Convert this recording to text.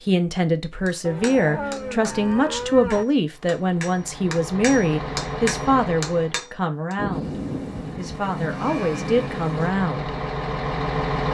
He intended to persevere, trusting much to a belief that when once he was married, his father would come round. His father always did come round.